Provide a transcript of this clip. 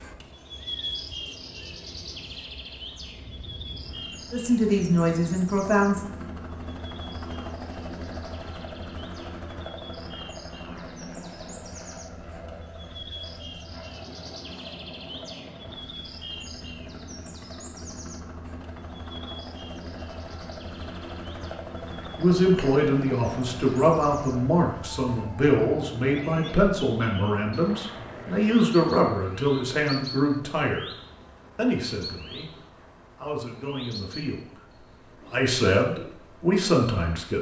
Listen to these noises in profound. Was employed in the office to rub out the marks on the bills made by pencil memorandums. I used a rubber until his hands grew tired. Then he said to me, "How's it going in the field?" I said, "We sometimes get